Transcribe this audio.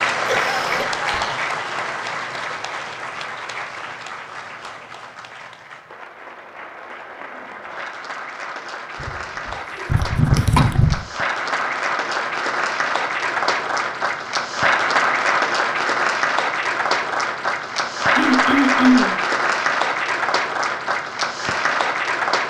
(no speech)